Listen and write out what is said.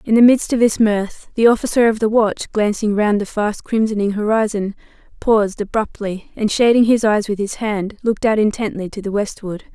In the midst of this mirth, the officer of the watch, glancing round the fast crimsoning horizon, paused abruptly, and shading his eyes with his hand, looked out intently to the westward.